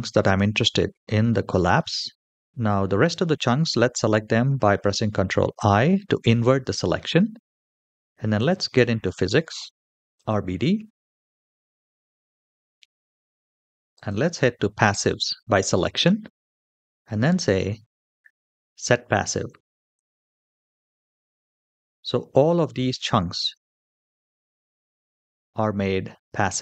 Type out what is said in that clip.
that I'm interested in the collapse. Now the rest of the chunks, let's select them by pressing Ctrl-I to invert the selection. And then let's get into physics, RBD. And let's head to passives by selection. And then say set passive. So all of these chunks are made passive.